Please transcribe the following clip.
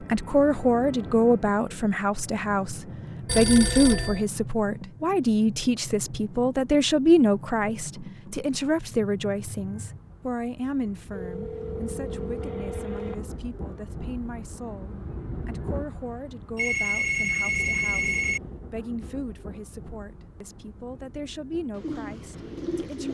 And Korihor did go about from house to house, begging food for his support. Why do you teach this people that there shall be no Christ, to interrupt their rejoicings? For I am infirm, and such wickedness among this people doth pain my soul. And Korihor did go about from house to house, begging food for his support. This people that there shall be no Christ, to interrupt